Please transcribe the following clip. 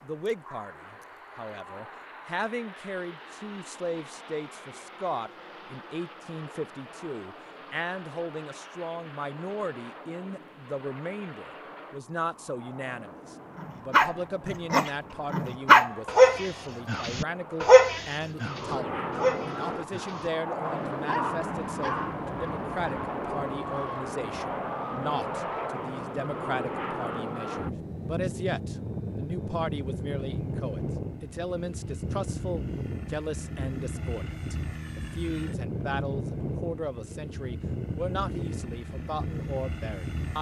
The Whig Party, however, having carried 2 slave states for Scott in 1852 and holding a strong minority in the remainder, was not so unanimous. But public opinion in that part of the Union was fearfully tyrannical and intolerant, and opposition dared only to manifest itself to Democratic Party organization, not to these Democratic Party measures. But as yet, the new party was merely inchoate, its elements distrustful, jealous, and discordant. The feuds and battles of a quarter of a century were not easily forgotten or buried.